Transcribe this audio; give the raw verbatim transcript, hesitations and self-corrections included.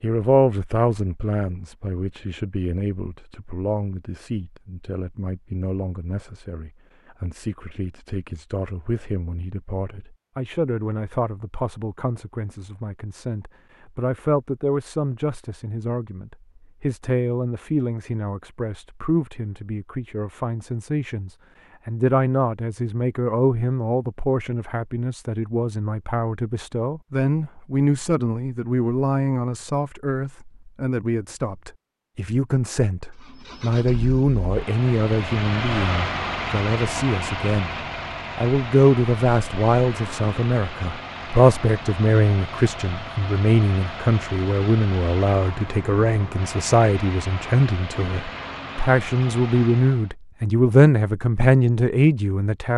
He revolved a thousand plans by which he should be enabled to prolong the deceit until it might be no longer necessary, and secretly to take his daughter with him when he departed. I shuddered when I thought of the possible consequences of my consent, but I felt that there was some justice in his argument. His tale and the feelings he now expressed proved him to be a creature of fine sensations, and did I not, as his maker, owe him all the portion of happiness that it was in my power to bestow? Then we knew suddenly that we were lying on a soft earth, and that we had stopped. If you consent, neither you nor any other human being shall ever see us again. I will go to the vast wilds of South America. The prospect of marrying a Christian and remaining in a country where women were allowed to take a rank in society was enchanting to her. Passions will be renewed, and you will then have a companion to aid you in the task